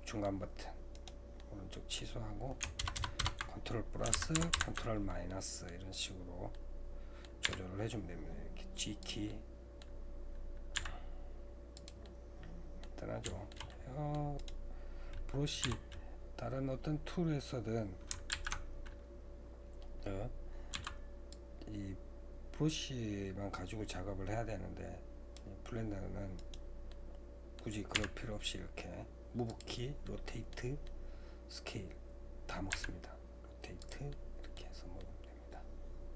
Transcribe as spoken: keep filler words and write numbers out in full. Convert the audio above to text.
중간 버튼 오른쪽 취소하고 컨트롤 플러스 컨트롤 마이너스 이런 식으로 조절을 해주면 됩니다. 이렇게 G키 간단하죠. 어, 브러쉬 다른 어떤 툴에서든 어, 이 브러쉬만 가지고 작업을 해야 되는데 블렌더는 굳이 그럴 필요 없이 이렇게 무브키, 로테이트, 스케일 다 먹습니다. 로테이트 이렇게 해서 먹으면 됩니다.